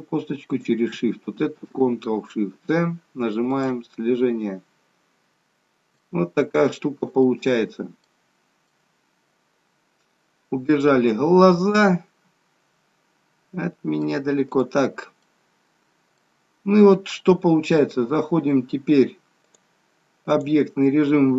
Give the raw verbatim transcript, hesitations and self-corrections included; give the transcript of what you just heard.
косточку через Shift. Вот это контрол-Shift-C. Нажимаем слежение. Вот такая штука получается. Убежали глаза. От меня далеко. Так. Ну и вот что получается. Заходим теперь в объектный режим.